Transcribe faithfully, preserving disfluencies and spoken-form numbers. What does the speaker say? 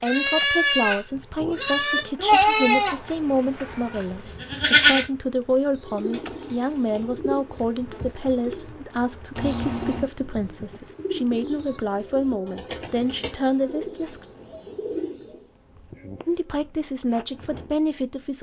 Anne dropped her flowers and sprang across the kitchen to him at the same moment as Marilla. According to the royal promise, the young man was now called into the palace and asked to take his pick of the princesses. She made no reply for a moment. Then she turned at his desk. He practices magic for the benefit of his